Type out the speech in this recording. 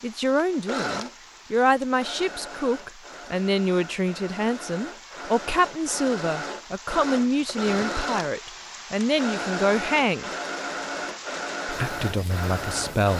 It's your own doing. You're either my ship's cook, and then you were treated handsome, or Captain Silver, a common mutineer and pirate, and then you can go hang. Acted on him like a spell.